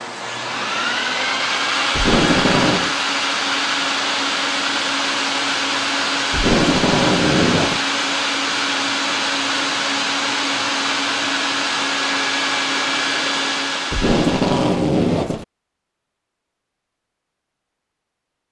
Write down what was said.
(no speech)